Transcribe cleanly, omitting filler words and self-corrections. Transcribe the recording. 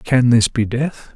Can this be death?